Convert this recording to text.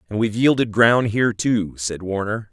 "And we've yielded ground here too," said Warner.